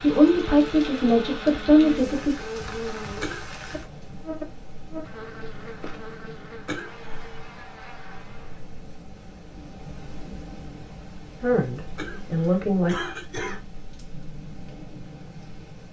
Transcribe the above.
The only Pisces is magic, but sun is everything. Turned and looking like